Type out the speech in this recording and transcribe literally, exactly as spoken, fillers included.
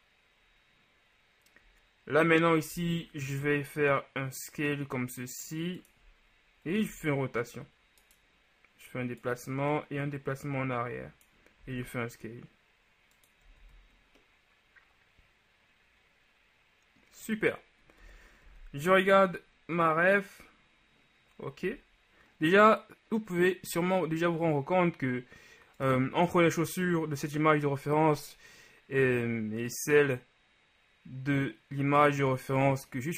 Là maintenant ici, je vais faire un scale comme ceci. Et je fais une rotation. Je fais un déplacement et un déplacement en arrière. Et je fais un scale. Super. Je regarde ma ref. Ok. Déjà, vous pouvez sûrement déjà vous rendre compte que euh, entre les chaussures de cette image de référence et, et celle de l'image de référence que je